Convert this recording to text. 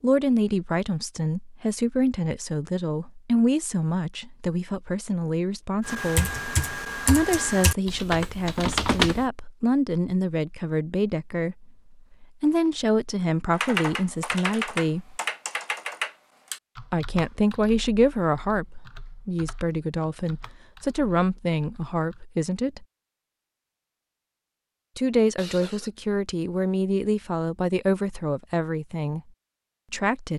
Lord and Lady Brighthelmston has superintended so little, and we so much, that we felt personally responsible. Another says that he should like to have us read up London in the red-covered Baedeker, and then show it to him properly and systematically. I can't think why he should give her a harp, mused Bertie Godolphin. Such a rum thing, a harp, isn't it? 2 days of joyful security were immediately followed by the overthrow of everything. Retracted